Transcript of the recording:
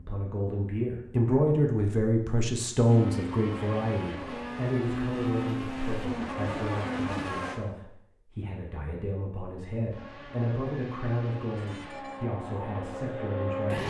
upon a golden bier, embroidered with very precious stones of great variety, and it was colored over with purple as well as the mountain itself. He had a diadem upon his head, and above it a crown of gold. He also had a scepter in his right hand.